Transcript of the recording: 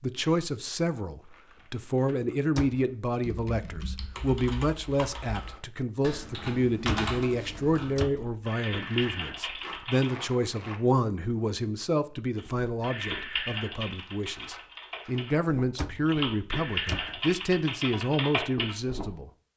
The choice of several to form an intermediate body of electors will be much less apt to convulse the community with any extraordinary or violent movements than the choice of one who was himself to be the final object of the public wishes. In governments purely republican, this tendency is almost irresistible.